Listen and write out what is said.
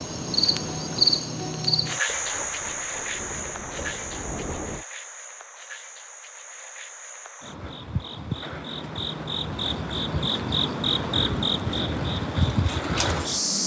(no speech)